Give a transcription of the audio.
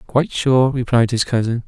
Quite sure, replied his cousin.